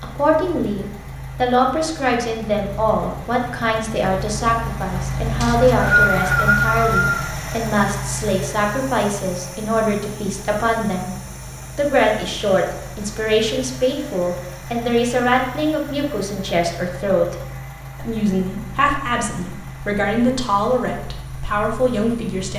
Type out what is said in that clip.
Accordingly, the law prescribes in them all what kinds they are to sacrifice and how they are to rest entirely, and must slay sacrifices in order to feast upon them. The breath is short, inspirations painful, and there is a rattling of mucus in chest or throat. Musing, half absently, regarding the tall, erect, powerful young figure standing